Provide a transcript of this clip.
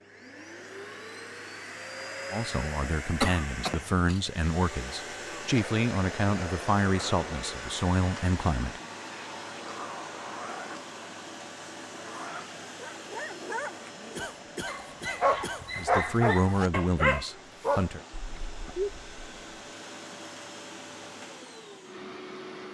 Also are their companions the ferns and orchids, chiefly on account of the fiery saltness of the soil and climate. Is the free roamer of the wilderness, hunter.